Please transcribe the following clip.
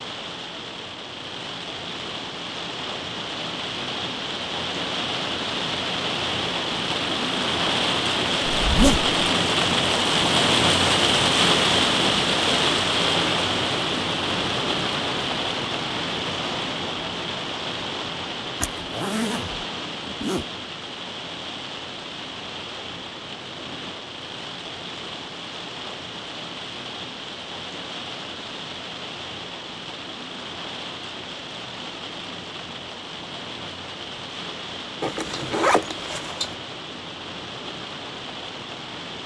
(no speech)